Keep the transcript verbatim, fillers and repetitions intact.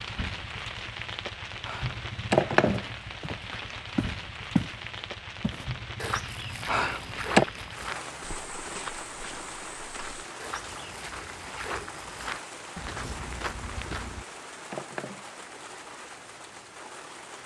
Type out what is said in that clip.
(no speech)